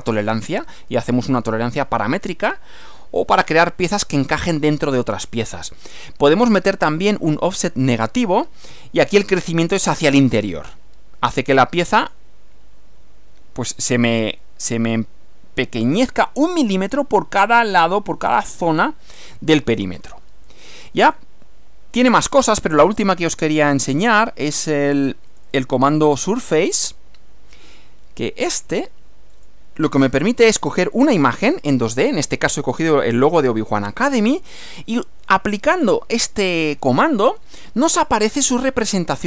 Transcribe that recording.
tolerancia y hacemos una tolerancia paramétrica, o para crear piezas que encajen dentro de otras piezas. Podemos meter también un offset negativo, y aquí el crecimiento es hacia el interior. Hace que la pieza pues se me empequeñezca 1 milímetro por cada lado, por cada zona del perímetro. Ya tiene más cosas, pero la última que os quería enseñar es el comando Surface, que lo que me permite es coger una imagen en 2D, en este caso he cogido el logo de Obi-Wan Academy, y aplicando este comando nos aparece su representación